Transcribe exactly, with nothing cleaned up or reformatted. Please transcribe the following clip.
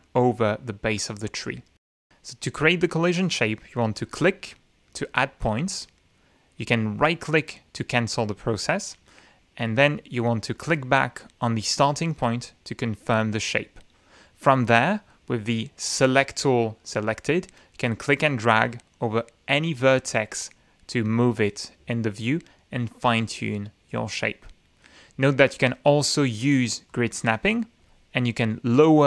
over the base of the tree. So to create the collision shape, you want to click to add points. You can right click to cancel the process. And then you want to click back on the starting point to confirm the shape. From there, with the select tool selected, you can click and drag over any vertex to move it in the view and fine-tune your shape. Note that you can also use grid snapping, and you can lower